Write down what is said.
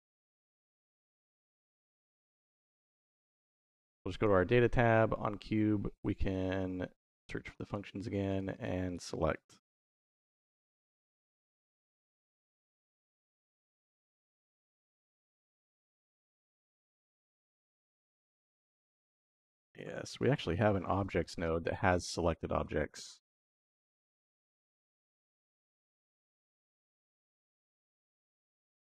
We'll just go to our data tab on Cube. We can search for the functions again and select. Yes, we actually have an objects node that has selected objects.